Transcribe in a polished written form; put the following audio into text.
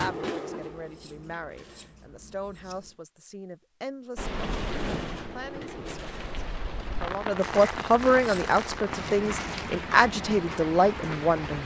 Averil was getting ready to be married, and the stone house was the scene of endless plannings and discussions. Charlotta the Fourth hovering on the outskirts of things in agitated delight and wonder.